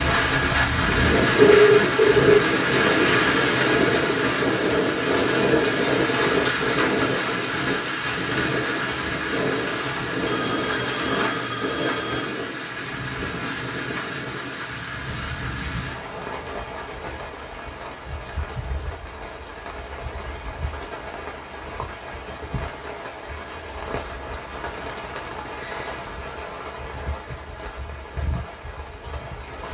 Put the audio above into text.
(no speech)